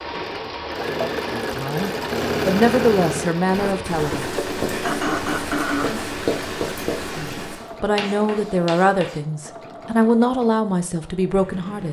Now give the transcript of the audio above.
But nevertheless her manner of telling it. But I know that there are other things, and I will not allow myself to be broken-hearted.